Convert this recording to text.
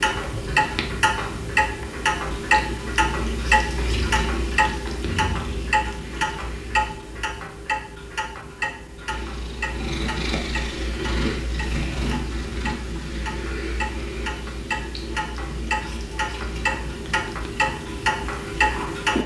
(no speech)